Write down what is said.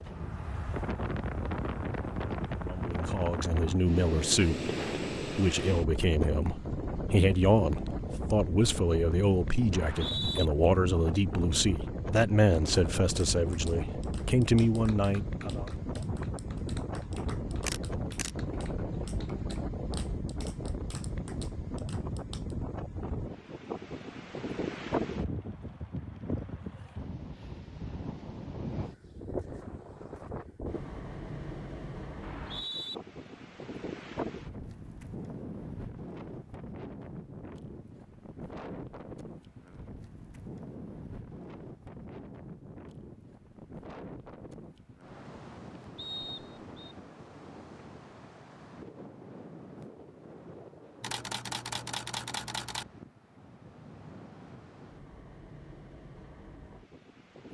Rumbling cogs in his new Miller suit, which ill became him. He had yawned, thought wistfully of the old pea jacket and the waters of the deep blue sea. "That man," said Festus savagely, "came to me one night."